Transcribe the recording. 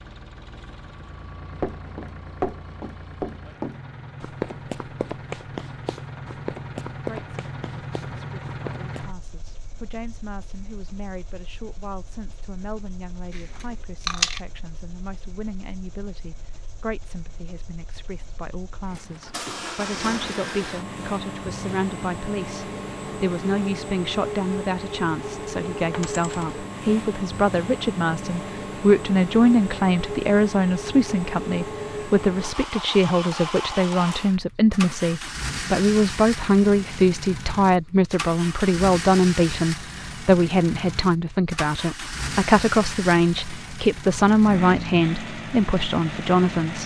For James Marsden, who was married but a short while since to a Melbourne young lady of high personal attractions and the most winning amiability, great sympathy has been expressed by all classes. By the time she got better, the cottage was surrounded by police. There was no use being shot down without a chance, so he gave himself up. He, with his brother Richard Marsden, worked an adjoining claim to the Arizona Sluicing Company, with the respected shareholders of which they were on terms of intimacy. But we was both hungry, thirsty, tired, miserable and pretty well done and beaten, though we hadn't had time to think about it. I cut across the range, kept the sun in my right hand, then pushed on for Jonathan's.